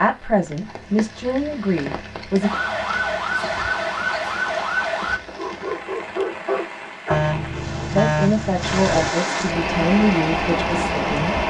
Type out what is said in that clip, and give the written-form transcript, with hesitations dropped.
At present, Miss Julia Greig was ineffectual efforts to detain the youth which was slipping